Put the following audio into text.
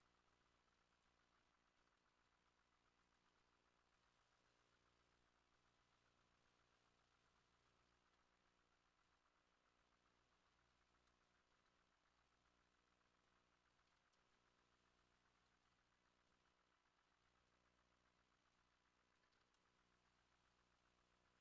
(no speech)